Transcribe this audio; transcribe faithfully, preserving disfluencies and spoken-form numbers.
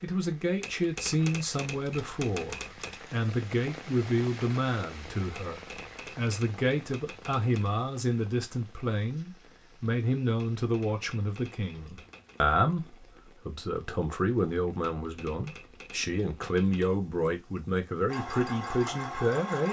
It was a gate she had seen somewhere before, and the gate revealed the man to her, as the gate of Ahimaaz in the distant plain made him known to the watchman of the king. "Ma'am," observed Humphrey when the old man was gone, "she and Clym Yeobright would make a very pretty pigeon pair, eh?"